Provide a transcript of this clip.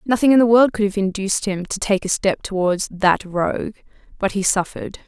Nothing in the world could have induced him to take a step towards that rogue, but he suffered.